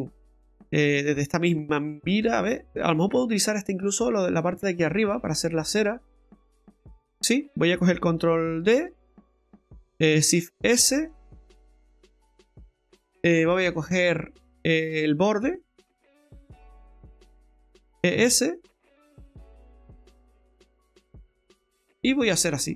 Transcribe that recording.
desde esta misma mira. A ver, a lo mejor puedo utilizar hasta incluso la parte de aquí arriba para hacer la cera. Sí, voy a coger el control D, Shift S, voy a coger el borde, ES, y voy a hacer así.